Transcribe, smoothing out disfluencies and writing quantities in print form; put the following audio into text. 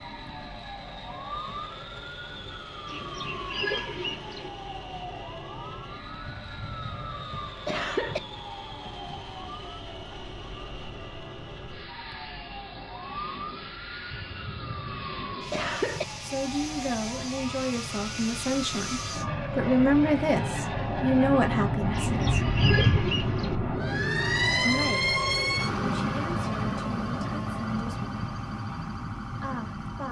So do you go and enjoy yourself in the sunshine. But remember this, you know what happiness is. Right. Which answer to